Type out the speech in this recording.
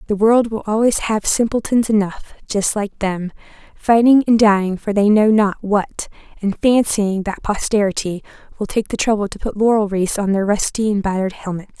The world will always have simpletons enough, just like them, fighting and dying for they know not what, and fancying that posterity will take the trouble to put laurel wreaths on their rusty and battered helmets.